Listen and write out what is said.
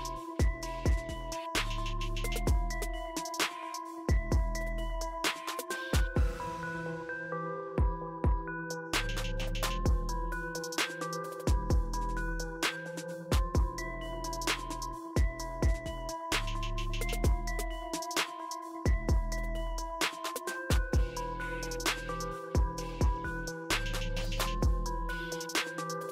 (no speech)